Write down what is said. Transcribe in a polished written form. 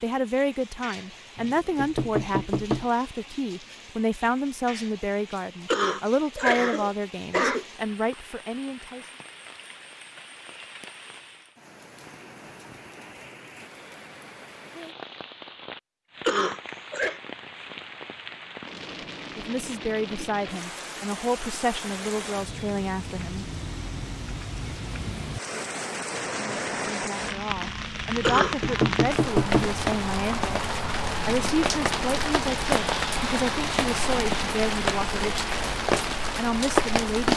They had a very good time, and nothing untoward happened until after tea, when they found themselves in the berry garden, a little tired of all their games, and ripe for any enticement. With Mrs. Berry beside him, and a whole procession of little girls trailing after him. And the doctor hurt me dreadfully when he was saying my ankle. I received her as politely as I could, because I think she was sorry she dared me to walk a ridge, and I'll miss the new lady